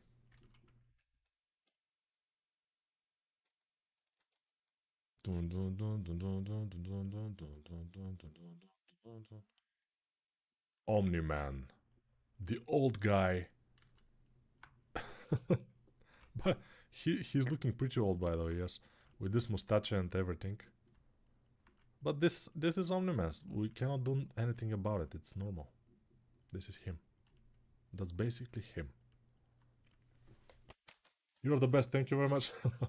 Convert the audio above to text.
Omni-Man. The old guy. But he's looking pretty old, by the way, yes. With this mustache and everything. But this is Omni-Man. We cannot do anything about it. It's normal. This is him. That's basically him. You're the best. Thank you very much.